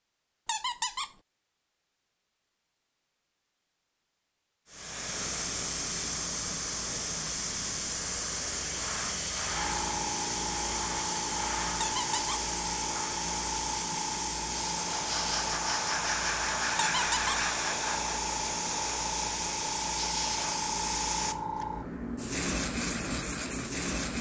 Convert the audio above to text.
(no speech)